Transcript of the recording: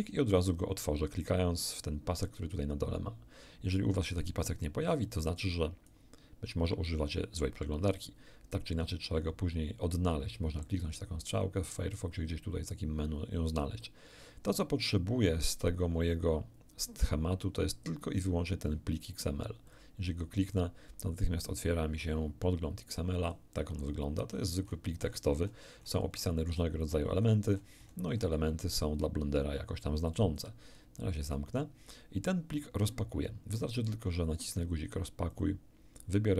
i od razu go otworzę, klikając w ten pasek, który tutaj na dole mam. Jeżeli u Was się taki pasek nie pojawi, to znaczy, że być może używacie złej przeglądarki. Tak czy inaczej trzeba go później odnaleźć. Można kliknąć taką strzałkę w Firefoxie, gdzieś tutaj w takim menu ją znaleźć. To, co potrzebuję z tego mojego schematu, to jest tylko i wyłącznie ten plik XML. Jeżeli go kliknę, to natychmiast otwiera mi się podgląd XML-a. Tak on wygląda. To jest zwykły plik tekstowy. Są opisane różnego rodzaju elementy. No i te elementy są dla Blendera jakoś tam znaczące. Na razie zamknę i ten plik rozpakuję. Wystarczy tylko, że nacisnę guzik rozpakuj, wybiorę